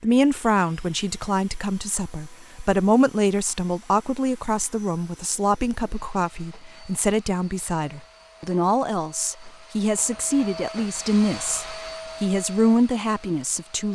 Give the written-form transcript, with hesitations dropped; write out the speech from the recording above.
The man frowned when she declined to come to supper, but a moment later stumbled awkwardly across the room with a slopping cup of coffee and set it down beside her. In all else, he has succeeded at least in this. He has ruined the happiness of 2